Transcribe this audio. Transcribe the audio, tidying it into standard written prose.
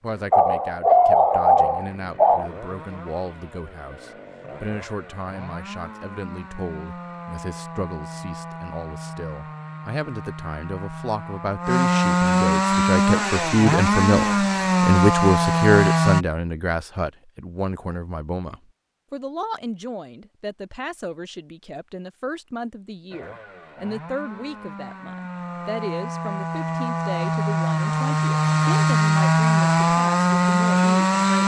Far as I could make out, he kept dodging in and out through the broken wall of the goat house. But in a short time, my shots evidently told, as his struggles ceased and all was still. I happened at the time to have a flock of about 30 sheep and goats, which I kept for food and for milk, and which were secured at sundown in a grass hut at one corner of my boma. For the law enjoined that the Passover should be kept in the first month of the year, and the 3rd week of that month, that is, from the 15th day to the 21st, in that he might bring this to pass with the more ease